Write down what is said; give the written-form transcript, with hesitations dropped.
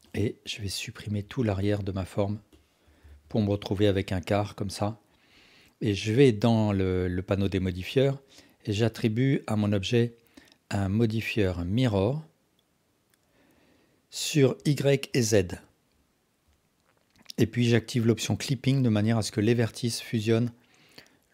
Et je vais supprimer tout l'arrière de ma forme pour me retrouver avec un quart comme ça. Et je vais dans le panneau des modifieurs et j'attribue à mon objet un modifieur mirror sur Y et Z. Et puis j'active l'option clipping de manière à ce que les vertices fusionnent